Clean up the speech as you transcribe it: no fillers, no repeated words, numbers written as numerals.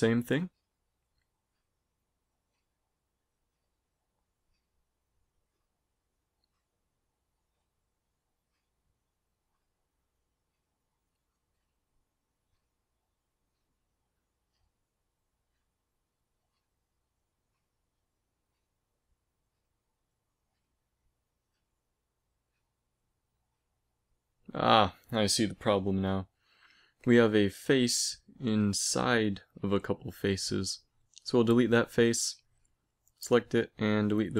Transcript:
same thing. Ah, I see the problem now. We have a face inside of a couple faces. So we'll delete that face, select it, and delete the